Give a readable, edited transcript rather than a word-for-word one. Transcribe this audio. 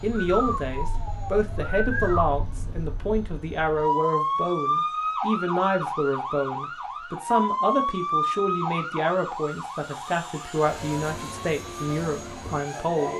In the old days, both the head of the lance and the point of the arrow were of bone. Even knives were of bone. But some other people surely made the arrow points that are scattered throughout the United States and Europe, I'm told.